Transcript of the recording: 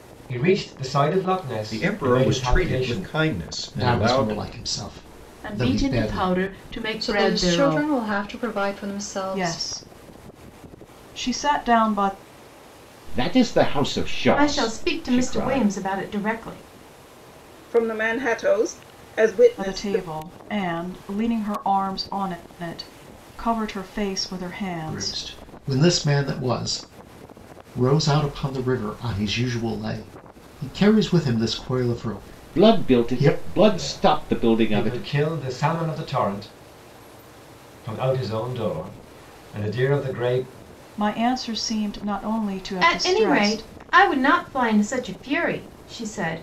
He reached the side of Loch Ness. The Emperor was treated with kindness and allowed more like himself. And beaten in powder to make bread thereof. So those children will have to provide for themselves. Yes. She sat down by... That is the House of Shaw. I shall speak to Mr. Williams about it directly. From the Manhattoes, as witness... At the table, and, leaning her arms on it, covered her face with her hands. When this man that was rows out upon the river on his usual lay, he carries with him this coil of rope. Blood built it. Yep. Blood stopped the building of it. He would kill the salmon of the torrent from out his own door, and the deer of the grape. My answer seemed not only to have distressed... At any rate, I would not fly into such a fury, she said.